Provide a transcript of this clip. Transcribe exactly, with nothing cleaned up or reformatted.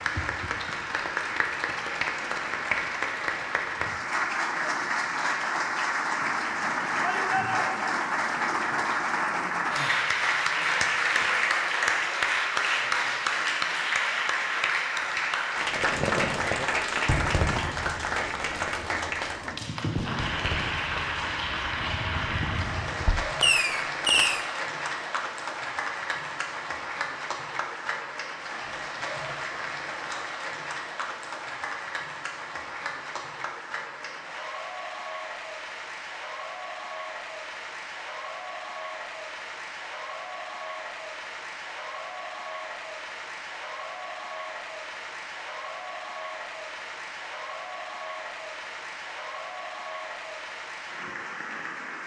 (no speech)